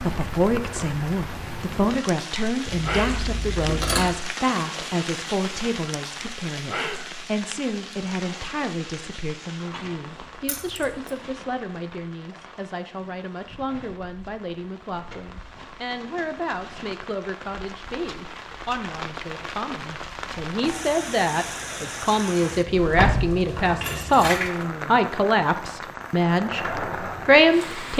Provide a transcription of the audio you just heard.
But before he could say more, the phonograph turned and dashed up the road as fast as its 4 table legs could carry it, and soon it had entirely disappeared from their view. Use the shortness of this letter, my dear niece, as I shall write a much longer one by Lady Maclaughlan. And whereabouts may Clover Cottage be? On Montrose Common. When he said that, as calmly as if he were asking me to pass the salt, I collapsed. Madge, Graham,